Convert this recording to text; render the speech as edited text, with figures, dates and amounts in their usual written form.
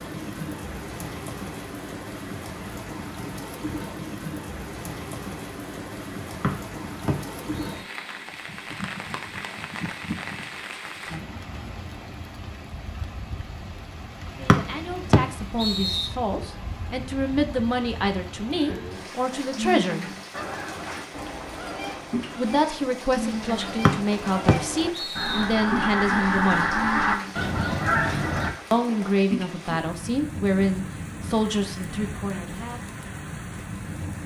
Upon these tolls, and to remit the money either to me or to the treasury. With that, he requested Plotchkin to make out a receipt and then handed him the money. A long engraving of a battle scene wherein soldiers in three-cornered